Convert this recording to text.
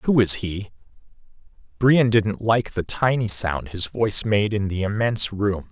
Who is he?" Brian didn't like the tiny sound his voice made in the immense room.